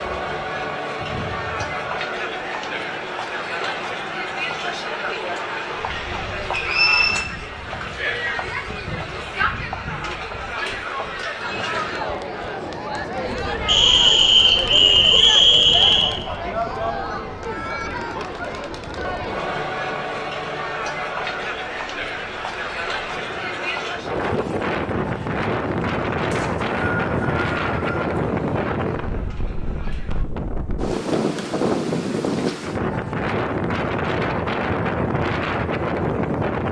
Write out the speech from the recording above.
(no speech)